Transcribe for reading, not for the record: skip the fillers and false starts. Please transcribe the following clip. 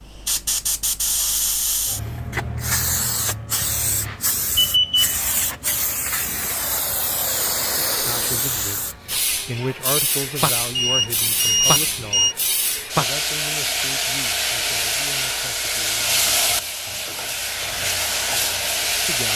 In which articles of value are hidden from public knowledge, so that they may escape use until the real necessity arises.